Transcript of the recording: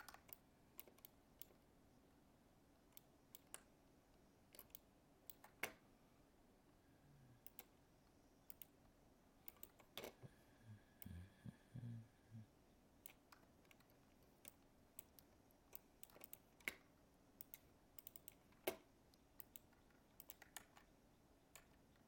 (no speech)